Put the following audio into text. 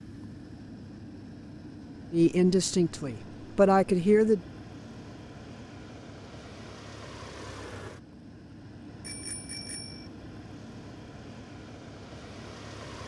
Indistinctly, but I could hear the...